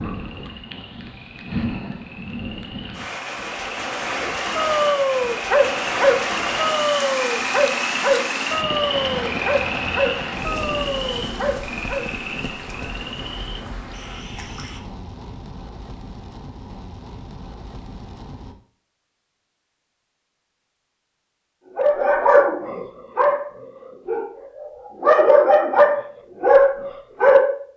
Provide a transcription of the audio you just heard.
(no speech)